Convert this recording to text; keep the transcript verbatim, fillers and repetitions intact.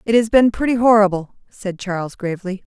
"It has been pretty horrible," said Charles gravely.